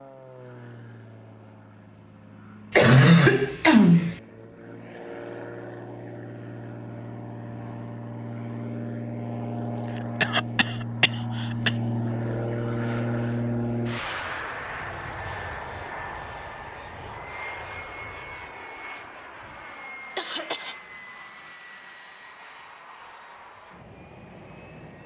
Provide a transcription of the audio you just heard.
(no speech)